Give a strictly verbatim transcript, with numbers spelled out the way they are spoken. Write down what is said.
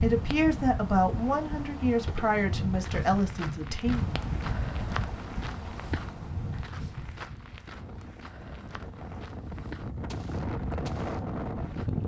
It appears that about one hundred years prior to Mister Ellison's attainment,